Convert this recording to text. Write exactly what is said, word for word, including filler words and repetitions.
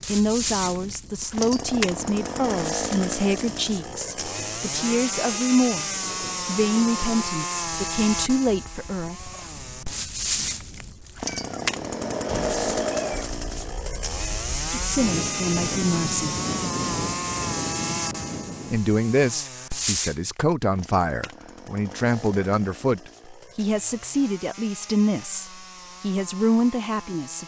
In those hours the slow tears made furrows in his haggard cheeks, the tears of remorse, vain repentance that came too late for earth. To sinners there might be mercy. In doing this, he set his coat on fire when he trampled it underfoot. He has succeeded at least in this. He has ruined the happiness of